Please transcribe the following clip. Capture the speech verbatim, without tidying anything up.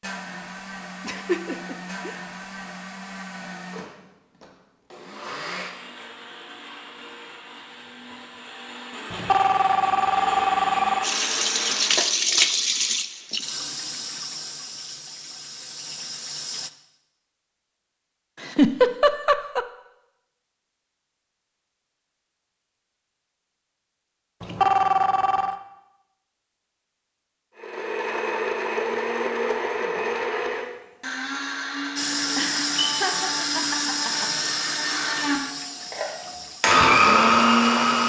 (no speech)